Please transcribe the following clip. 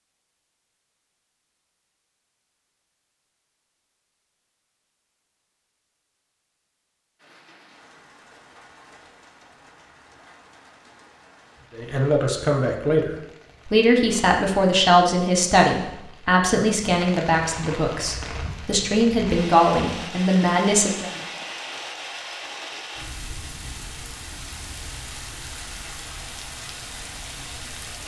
And let us come back later. Later he sat before the shelves in his study, absently scanning the backs of the books. The strain had been galling, and the madness of them.